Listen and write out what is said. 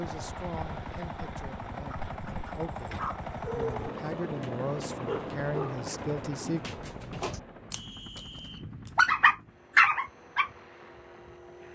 There's a strong pen picture of a man, Oakley, haggard and morose from carrying his guilty secret.